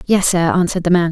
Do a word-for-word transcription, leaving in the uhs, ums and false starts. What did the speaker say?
Yes, sir, answered the man.